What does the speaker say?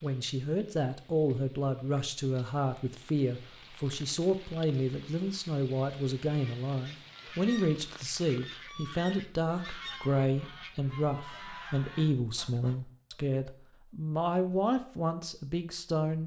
When she heard that, all her blood rushed to her heart with fear, for she saw plainly that little Snow white was again alive. When he reached the sea, he found it dark, grey, and rough, and evil smelling. Scared, "My wife wants a big stone